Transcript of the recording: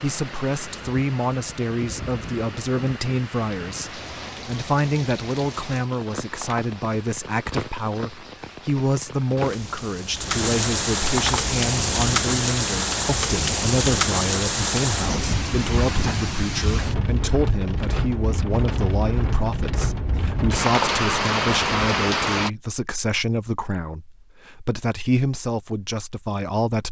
he suppressed 3 monasteries of the Observantine friars, and finding that little clamor was excited by this act of power, he was the more encouraged to lay his rapacious hands on the remainder. Often another friar of the same house interrupted the preacher and told him that he was one of the lying prophets, who sought to establish by adultery the succession of the crown, but that he himself would justify all that